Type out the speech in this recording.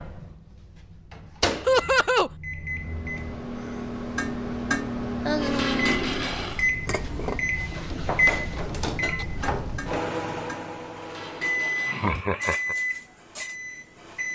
(no speech)